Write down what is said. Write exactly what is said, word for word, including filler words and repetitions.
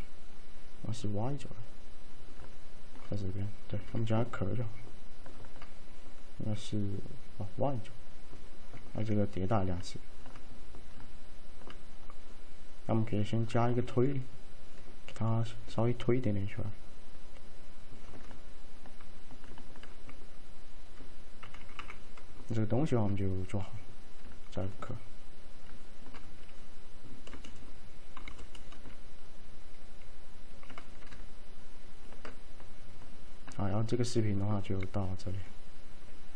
啊是 Y 轴的，在这边，对，我们将它壳掉，应该是啊 Y 轴，那这个迭代两次。那我们可以先加一个推理，给它稍微推一点点出来。这个东西的话我们就做好了，加个壳。好，然后这个视频的话就到这里。